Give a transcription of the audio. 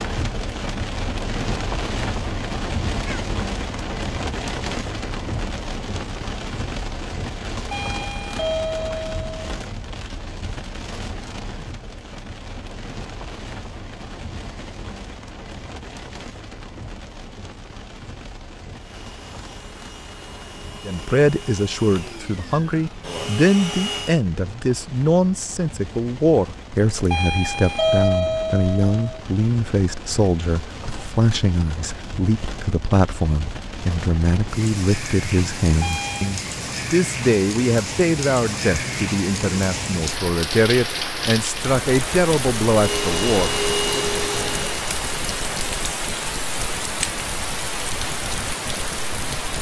When bread is assured to the hungry, then the end of this nonsensical war. Scarcely had he stepped down than a young, lean-faced soldier with flashing eyes leaped to the platform and dramatically lifted his hand. This day we have paid our debt to the international proletariat and struck a terrible blow at the war.